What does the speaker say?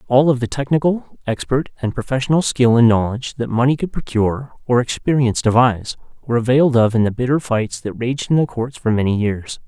all of the technical, expert, and professional skill and knowledge that money could procure or experience devise were availed of in the bitter fights that raged in the courts for many years.